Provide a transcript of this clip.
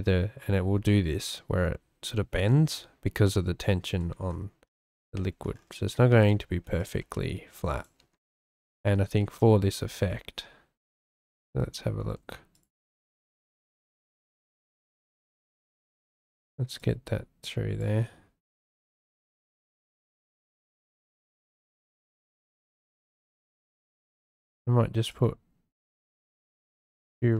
there, and it will do this where it sort of bends because of the tension on the liquid. So it's not going to be perfectly flat. And I think for this effect, let's have a look. Let's get that through there. I might just put a few